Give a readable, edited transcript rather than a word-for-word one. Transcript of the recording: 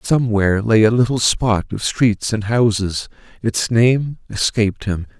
Somewhere lay a little spot of streets and houses. Its name escaped him.